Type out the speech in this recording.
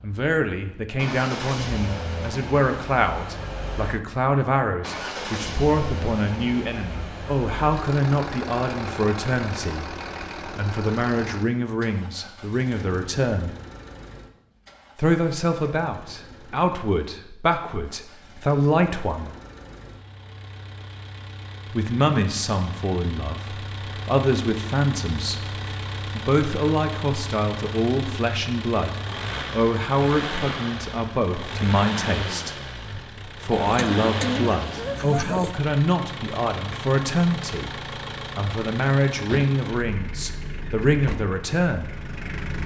And verily there came down upon him as it were a cloud, like a cloud of arrows, which poureth upon a new enemy. Oh, how can I not be ardent for eternity, and for the marriage ring of rings, the ring of the return? Throw thyself about, outward, backward, thou light one! With mummies some fall in love, others with phantoms, both alike hostile to all flesh and blood. Oh, how repugnant are both to my taste, for I love blood. Oh, how could I not be ardent for eternity, and for the marriage ring of rings, the ring of the return?